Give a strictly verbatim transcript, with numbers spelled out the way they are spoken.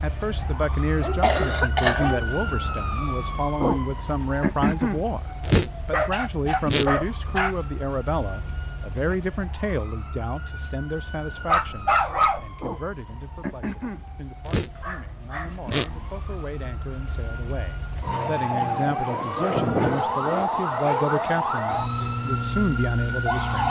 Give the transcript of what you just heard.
At first, the Buccaneers jumped to the conclusion that Wolverstone was following with some rare prize of war. But gradually, from the reduced crew of the Arabella, a very different tale leaked out to stem their satisfaction and converted into perplexity. In the party fuming, and on the morning, the Fokker weighed anchor and sailed away, setting an example of desertion in which the loyalty of Blood's other captains would soon be unable to restrain.